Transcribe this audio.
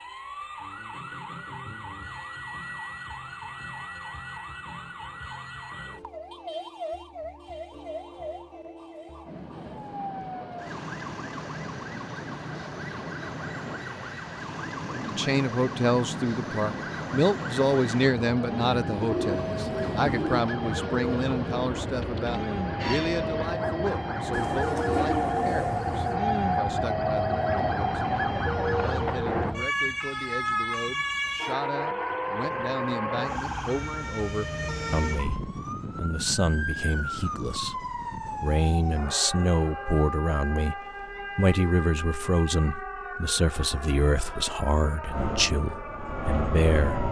Chain of hotels through the park. Milk was always near them, but not at the hotels. I could probably spring linen collar stuff about really a delightful book, so full of delightful characters. If I stuck by the windows, I headed directly toward the edge of the road, shot out, went down the embankment over and over. Around me, and the sun became heatless. Rain and snow poured around me. Mighty rivers were frozen. The surface of the earth was hard and chill and bare.